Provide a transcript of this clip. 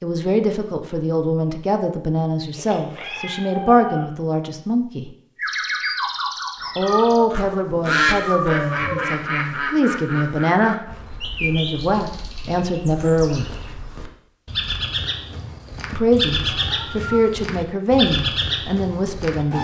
It was very difficult for the old woman to gather the bananas herself, so she made a bargain with the largest monkey. "Oh, peddler boy, he said to him, please give me a banana." The image of Whack answered never a word. Crazy, for fear it should make her vain, and then whispered under